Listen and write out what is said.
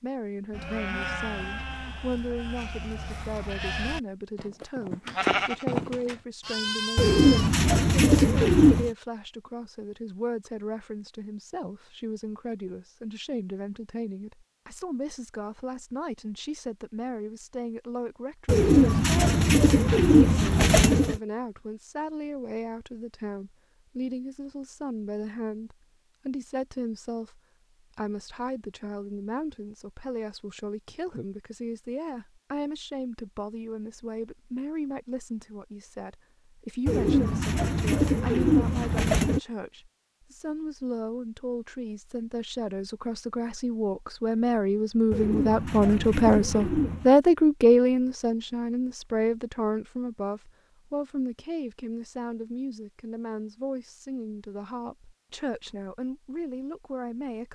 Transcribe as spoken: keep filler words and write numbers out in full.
Mary in her turn was silent, wondering not at Mister Fairbrother's manner, but at his tone, which had a grave, restrained emotion. The idea flashed across her that his words had reference to himself. She was incredulous, and ashamed of entertaining it. "I saw Missus Garth last night, and she said that Mary was staying at Lowick Rectory." Driven out, went sadly away out of the town, leading his little son by the hand, and he said to himself, "I must hide the child in the mountains, or Pelias will surely kill him because he is the heir. I am ashamed to bother you in this way, but Mary might listen to what you said. If you mention the subject to her, I mean about my going to the church." The sun was low, and tall trees sent their shadows across the grassy walks where Mary was moving without bonnet or parasol. There they grew gaily in the sunshine and the spray of the torrent from above, while from the cave came the sound of music and a man's voice singing to the harp. "Church now, and really, look where I may, I